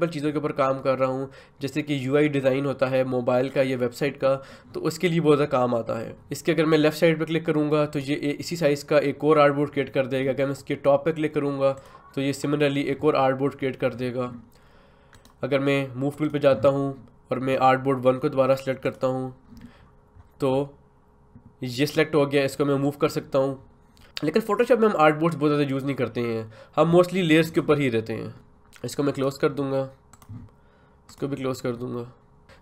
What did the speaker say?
चीज़ों के ऊपर काम कर रहा हूँ, जैसे कि UI डिज़ाइन होता है मोबाइल का या वेबसाइट का, तो उसके लिए बहुत ज़्यादा काम आता है। इसके अगर मैं लेफ़्ट साइड पर क्लिक करूँगा तो ये इसी साइज़ का एक और आर्टबोर्ड क्रिएट कर देगा। अगर मैं इसके टॉप पे क्लिक करूँगा तो ये सिमिलरली एक और आर्टबोर्ड क्रिएट कर देगा। अगर मैं मूव टूल पे जाता हूँ और मैं आर्टबोर्ड 1 को दोबारा सेलेक्ट करता हूँ तो ये सिलेक्ट हो गया, इसको मैं मूव कर सकता हूँ। लेकिन फ़ोटोशॉप में हम आर्टबोर्ड्स बहुत ज़्यादा यूज़ नहीं करते हैं, हम मोस्टली लेयर्स के ऊपर ही रहते हैं। इसको मैं क्लोज़ कर दूँगा, इसको भी क्लोज़ कर दूँगा।